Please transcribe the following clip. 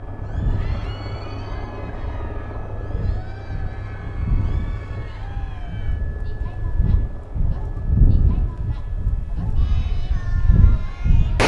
(no speech)